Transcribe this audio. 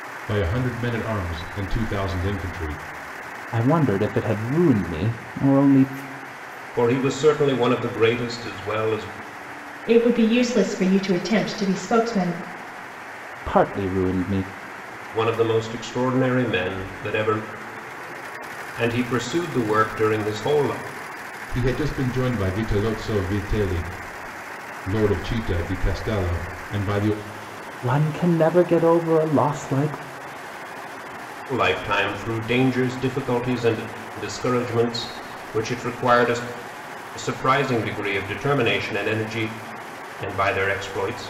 by 100 men at arms and 2,000 infantry. I wondered if it had ruined me, or only... For he was certainly one of the greatest as well as... It would be useless for you to attempt to be spokesman. Partly ruined me. One of the most extraordinary men that ever... And he pursued the work during his whole life. He had just been joined by Vitellozzo Vitelli, Lord of Città di Castello, and by the... One can never get over a loss like... lifetime through dangers, difficulties, and discouragements, which it required a surprising degree of determination and energy, and by their exploits,